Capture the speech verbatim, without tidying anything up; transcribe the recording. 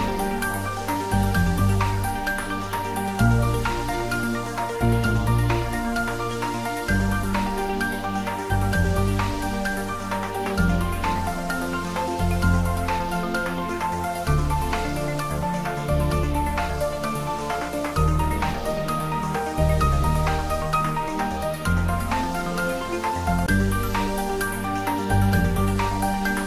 (no speech)